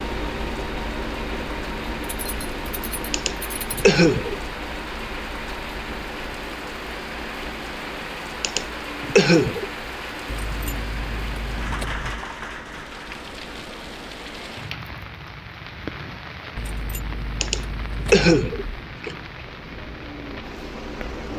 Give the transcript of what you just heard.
(no speech)